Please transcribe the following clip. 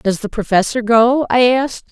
"Does the professor go?" I asked.